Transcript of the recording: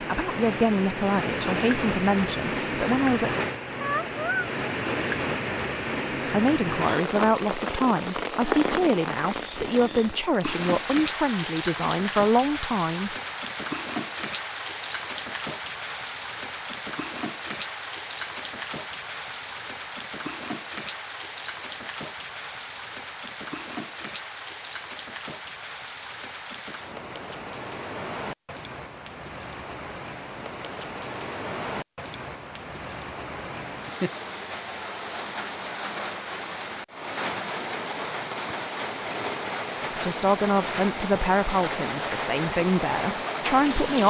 About Yevgeny Nikolaevich, I hasten to mention that when I was at... I made inquiries without loss of time. I see clearly now that you have been cherishing your unfriendly design for a long time. To Stroganov sent to the Perepalkins, the same thing there. Try and put me off.